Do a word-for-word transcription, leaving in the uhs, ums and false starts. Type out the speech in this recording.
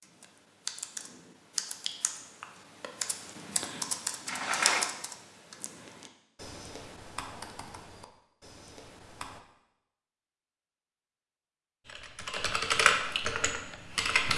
(no speech)